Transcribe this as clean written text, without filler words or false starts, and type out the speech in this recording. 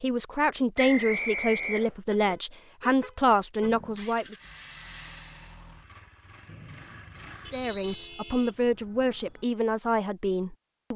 He was crouching dangerously close to the lip of the ledge, hands clasped and knuckles white, staring upon the verge of worship even as I had been.